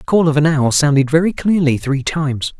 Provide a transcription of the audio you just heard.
Call of an owl sounded very clearly 3 times.